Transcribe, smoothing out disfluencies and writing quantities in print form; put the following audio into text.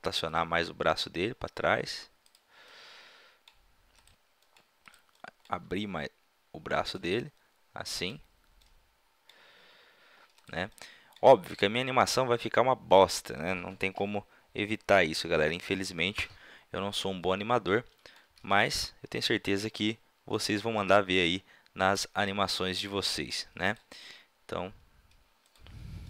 rotacionar mais o braço dele para trás. Abrir mais o braço dele, assim, né? Óbvio que a minha animação vai ficar uma bosta, né? Não tem como evitar isso, galera. Infelizmente, eu não sou um bom animador, mas eu tenho certeza que vocês vão mandar ver aí nas animações de vocês, né? Então,